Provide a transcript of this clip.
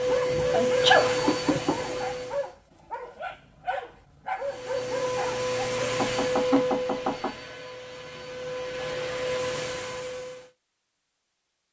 Achoo!